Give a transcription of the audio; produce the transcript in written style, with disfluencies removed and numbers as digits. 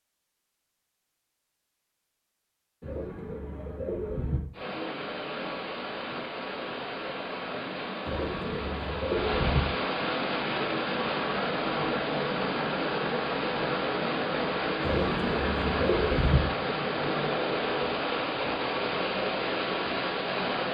(no speech)